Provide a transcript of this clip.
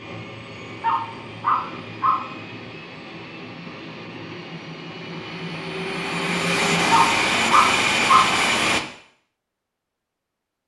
(no speech)